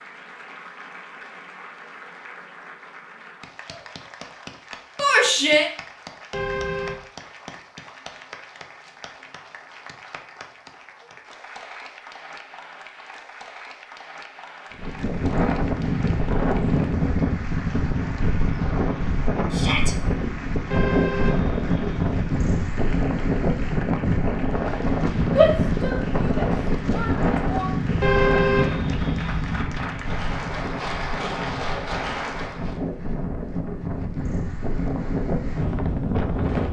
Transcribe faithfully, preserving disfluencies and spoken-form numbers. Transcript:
Shit. Shit.